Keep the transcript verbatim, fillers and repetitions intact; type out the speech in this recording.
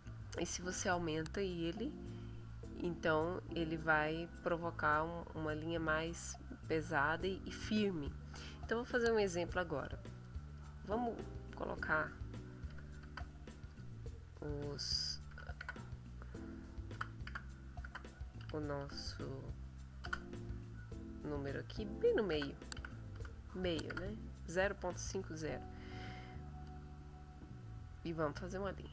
E se você aumenta ele, então ele vai provocar um, uma linha mais pesada e, e firme. Então vou fazer um exemplo agora. Vamos colocar os, o nosso número aqui bem no meio, meio, né? zero ponto cinquenta. E vamos fazer uma linha.